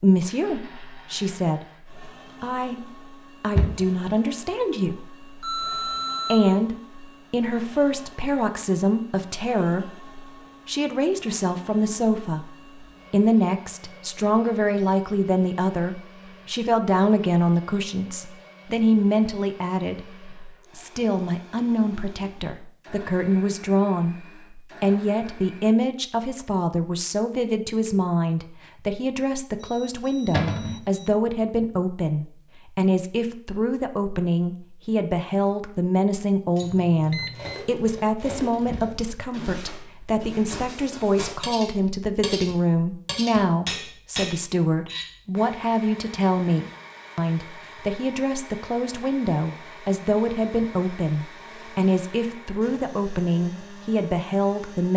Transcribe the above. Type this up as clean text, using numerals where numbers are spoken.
"Monsieur," she said, I do not understand you." And, in her first paroxysm of terror, she had raised herself from the sofa. In the next, stronger very likely than the other, she fell down again on the cushions. Then he mentally added, "Still my unknown protector." The curtain was drawn, and yet the image of his father was so vivid to his mind that he addressed the closed window as though it had been open, and as if through the opening he had beheld the menacing old man. It was at this moment of discomfort that the inspector's voice called him to the visiting room. "Now," said the steward, "what have you to tell me?" That he addressed the closed window as though it had been open, and as if through the opening he had beheld the